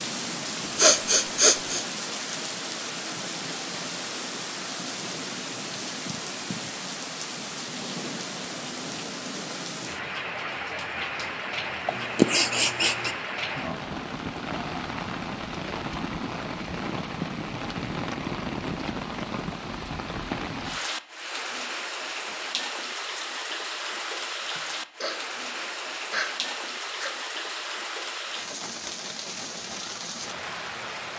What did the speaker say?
(no speech)